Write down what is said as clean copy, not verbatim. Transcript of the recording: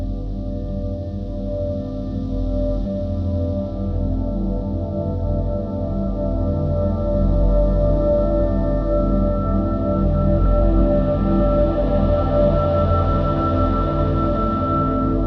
(no speech)